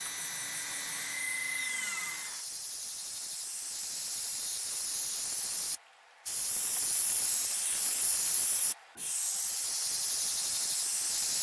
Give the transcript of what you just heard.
(no speech)